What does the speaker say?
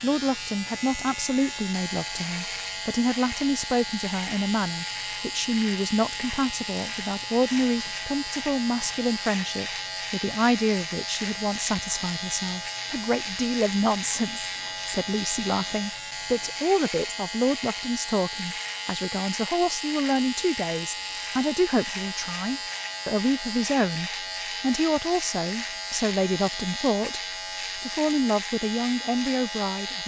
Lord Lufton had not absolutely made love to her, but he had latterly spoken to her in a manner which she knew was not compatible with that ordinary comfortable masculine friendship with the idea of which she had once satisfied herself. "A great deal of nonsense," said Lucy, laughing, "but all of it of Lord Lufton's talking. As regards the horse, you will learn in 2 days, and I do hope you will try. A week of his own, and he ought also, so Lady Lufton thought, to fall in love with a young embryo bride of